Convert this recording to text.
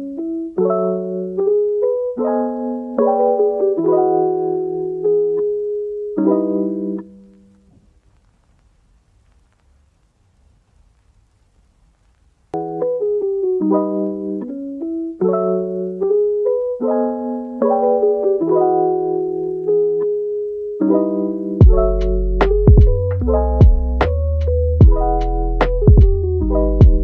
(no speech)